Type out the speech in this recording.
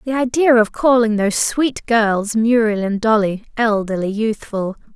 The idea of calling those sweet girls Muriel and Dolly elderly youthful